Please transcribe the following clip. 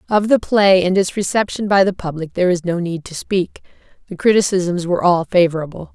Of the play and its reception by the public, there is no need to speak. The criticisms were all favorable.